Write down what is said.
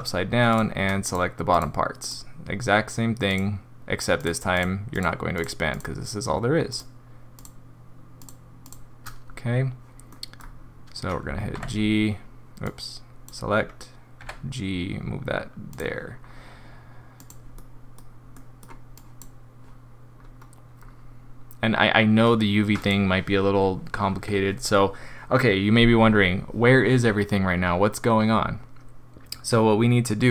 upside down and select the bottom parts. Exact same thing, except this time you're not going to expand because this is all there is. Okay, so we're going to hit G, select G, move that there. And I know the UV thing might be a little complicated, so okay, you may be wondering, where is everything right now? What's going on? So what we need to do